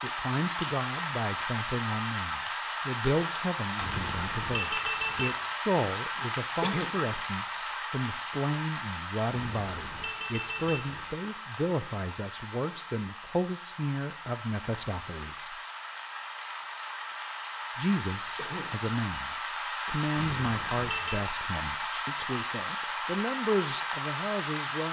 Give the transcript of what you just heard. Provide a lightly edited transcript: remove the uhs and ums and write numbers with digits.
It climbs to God by trampling on man. It builds heaven with the weight of earth. Its soul is a phosphorescence from the slain and rotting body. Its fervent faith vilifies us worse than the coldest sneer of Mephistopheles. Jesus, as a man, commands my heart's best home. Each weekend, the numbers of the houses rise.